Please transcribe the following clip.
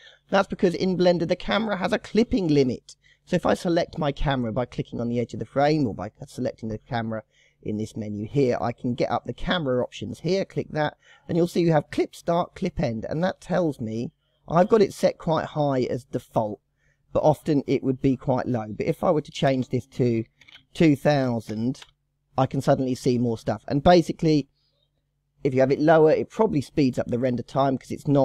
That's because in Blender the camera has a clipping limit. So if I select my camera by clicking on the edge of the frame, or by selecting the camera in this menu here, I can get up the camera options here, click that, and you'll see you have clip start, clip end, and that tells me I've got it set quite high as default, but often it would be quite low. But if I were to change this to 2000, I can suddenly see more stuff. And basically, if you have it lower, it probably speeds up the render time because it's not